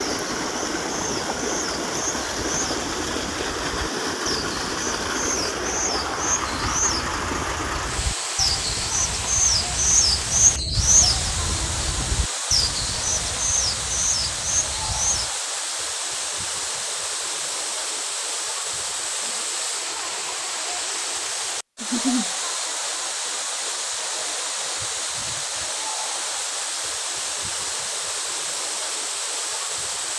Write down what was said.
(no speech)